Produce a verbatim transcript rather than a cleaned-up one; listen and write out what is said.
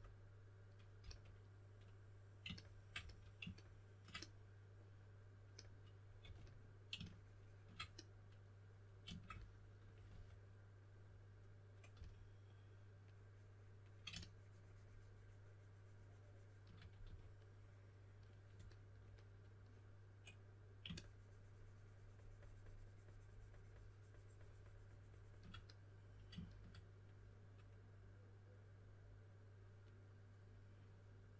(no speech)